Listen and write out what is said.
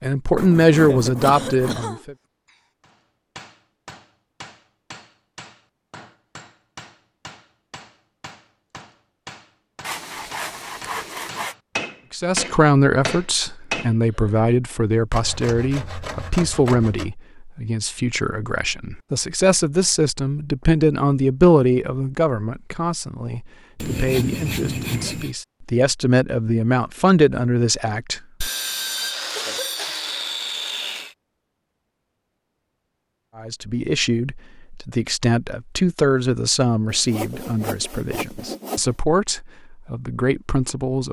An important measure was adopted on Success crowned their efforts, and they provided for their posterity a peaceful remedy against future aggression. The success of this system depended on the ability of the government constantly to pay the interest in specie. The estimate of the amount funded under this act to be issued to the extent of 2/3 of the sum received under its provisions. Support of the great principles